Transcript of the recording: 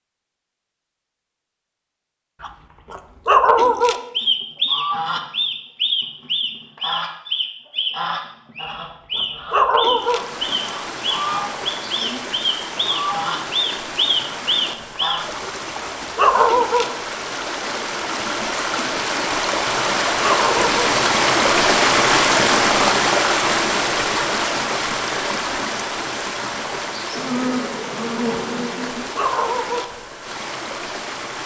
(no speech)